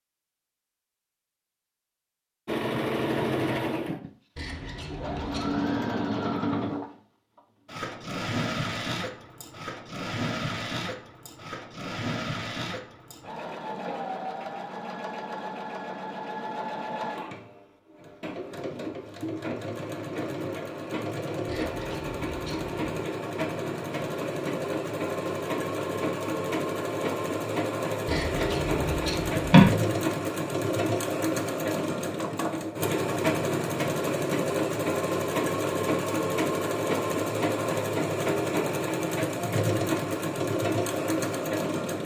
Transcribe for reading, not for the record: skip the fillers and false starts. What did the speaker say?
(no speech)